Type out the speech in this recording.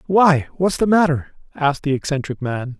"Why, what's the matter?" asked the eccentric man.